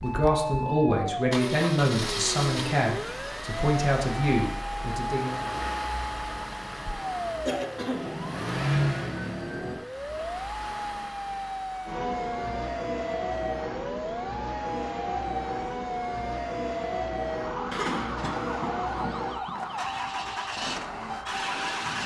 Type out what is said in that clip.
We grasp them always, ready at any moment to summon care, to point out a view, or to dig it.